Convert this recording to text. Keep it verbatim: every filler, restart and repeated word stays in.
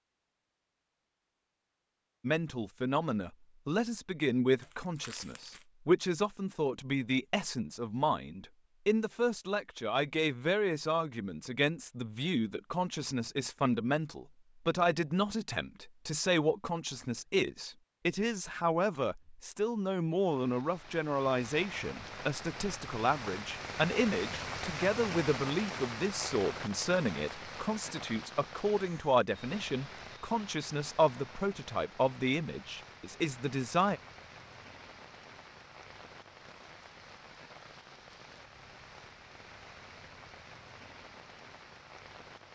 Mental phenomena. Let us begin with consciousness, which is often thought to be the essence of mind. In the first lecture, I gave various arguments against the view that consciousness is fundamental, but I did not attempt to say what consciousness is. It is, however, still no more than a rough generalization, a statistical average. An image, together with a belief of this sort concerning it, constitutes, according to our definition, consciousness of the prototype of the image. This is the desire